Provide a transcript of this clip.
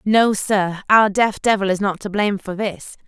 No, sir, our deaf devil is not to blame for this.